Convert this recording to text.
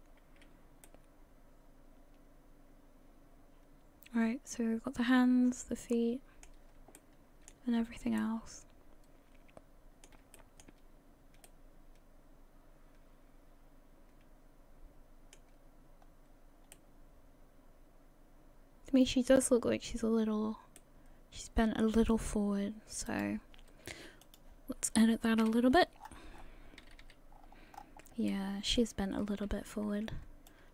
Alright, so we've got the hands, the feet, and everything else. I mean, she does look like she's bent a little forward, so let's edit that a little bit. Yeah, she's bent a little bit forward.